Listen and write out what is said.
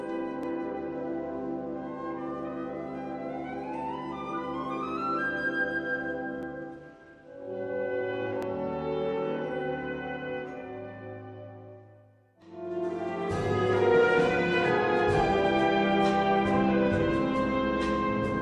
(no speech)